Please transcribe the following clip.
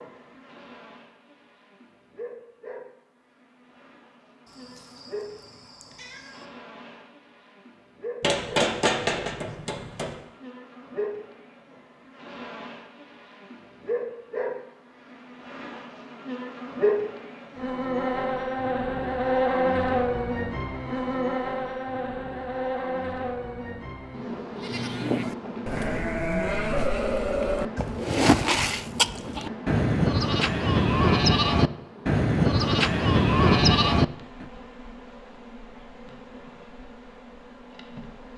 (no speech)